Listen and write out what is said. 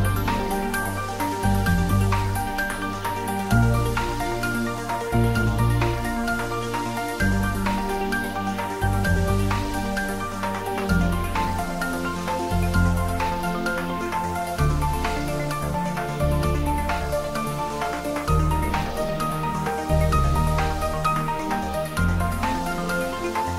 (no speech)